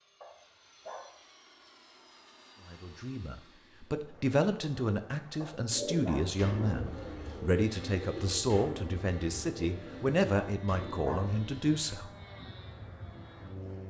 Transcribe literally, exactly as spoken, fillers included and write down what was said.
Like a dreamer, but developed into an active and studious young man, ready to take up the sword to defend his city whenever it might call on him to do so.